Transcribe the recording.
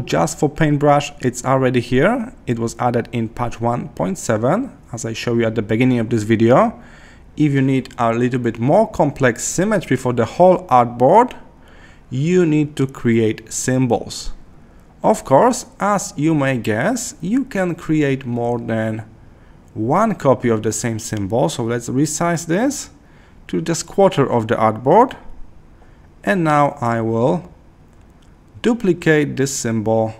Just for Paintbrush, it's already here. It was added in patch 1.7, as I showed you at the beginning of this video. If you need a little bit more complex symmetry for the whole artboard, you need to create symbols. Of course, as you may guess, you can create more than one copy of the same symbol. So let's resize this to just quarter of the artboard. And now I will duplicate this symbol